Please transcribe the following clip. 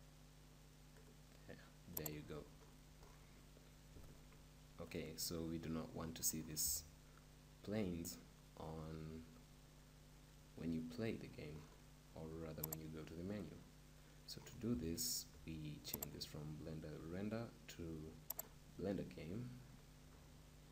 There you go. Okay, so we do not want to see these planes on when you play the game, or rather when you go to the menu. So to do this, we change this from Blender Render to Blender Game,